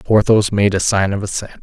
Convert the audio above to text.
Porthos made a sign of assent.